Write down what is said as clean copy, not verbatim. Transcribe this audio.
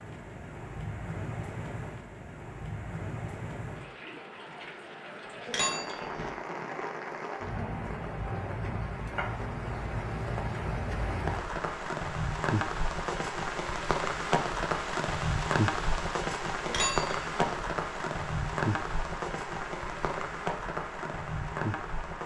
(no speech)